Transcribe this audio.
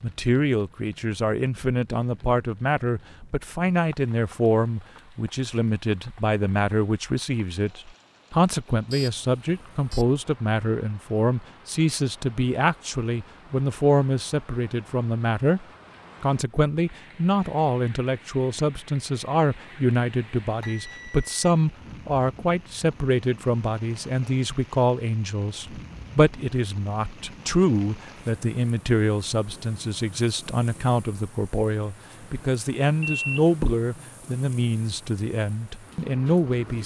Material creatures are infinite on the part of matter, but finite in their form, which is limited by the matter which receives it. Consequently, a subject composed of matter and form ceases to be actually when the form is separated from the matter. Consequently, not all intellectual substances are united to bodies, but some are quite separated from bodies, and these we call angels. But it is not true that the immaterial substances exist on account of the corporeal, because the end is nobler than the means to the end. In no way be